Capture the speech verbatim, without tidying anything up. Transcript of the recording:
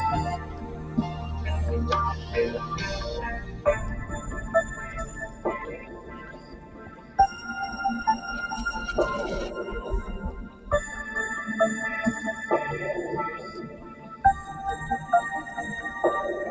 (no speech)